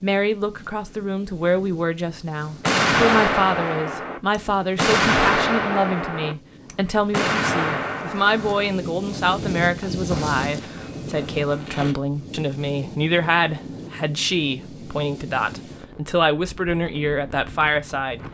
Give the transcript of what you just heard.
Mary, look across the room to where we were just now. Where my father is. My father, so compassionate and loving to me. And tell me what you see." "If my boy in the golden South Americas was alive," said Caleb, trembling, "of me, neither had she," pointing to Dot, "until I whispered in her ear at that fireside.